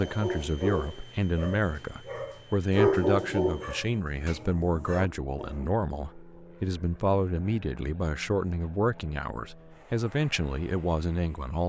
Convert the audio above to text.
the countries of Europe and in America, where the introduction of machinery has been more gradual and normal, it has been followed immediately by a shortening of working hours, as eventually it was in England also.